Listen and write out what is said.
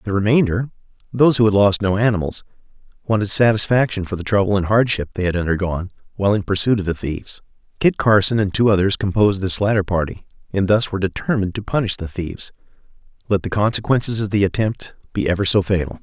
The remainder, those who had lost no animals, wanted satisfaction for the trouble and hardship they had undergone while in pursuit of the thieves. Kit Carson and 2 others composed this latter party, and thus were determined to punish the thieves, let the consequences of the attempt be ever so fatal.